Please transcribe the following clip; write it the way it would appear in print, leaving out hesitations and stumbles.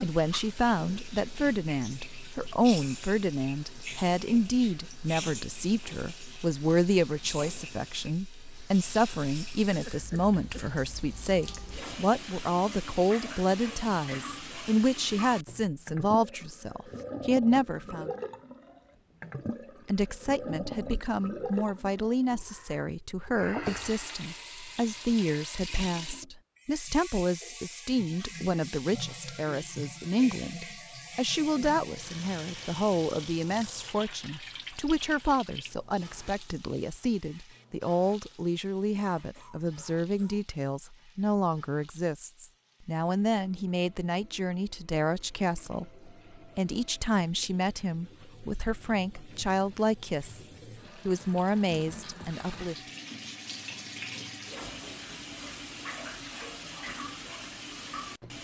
And when she found that Ferdinand, her own Ferdinand, had indeed never deceived her, was worthy of her choice affection, and suffering even at this moment for her sweet sake, what were all the cold blooded ties in which she had since involved herself? He had never found her, and excitement had become more vitally necessary to her existence as the years had passed. Miss Temple is esteemed one of the richest heiresses in England, as she will doubtless inherit the whole of the immense fortune to which her father so unexpectedly acceded. The old leisurely habit of observing details no longer exists. Now and then he made the night journey to Darreuch Castle, and each time she met him with her frank, childlike kiss, he was more amazed and uplifted.